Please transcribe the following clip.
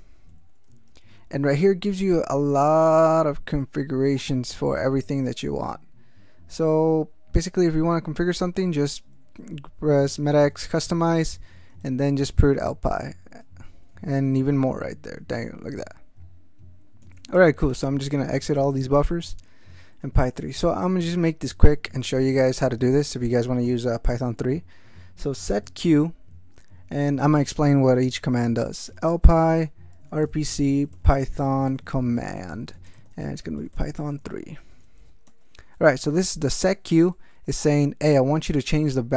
And right here gives you a lot of configurations for everything that you want. So basically, if you want to configure something, just press MetaX customize and then just put LPI, and even more right there. Dang, look at that. Alright, cool. So I'm just gonna exit all these buffers and Py3. So I'm gonna just make this quick and show you guys how to do this if you guys want to use Python 3. So set Q, and I'm gonna explain what each command does. LPI RPC Python command, and it's gonna be Python 3. Alright, so this is the set Q is saying, hey, I want you to change the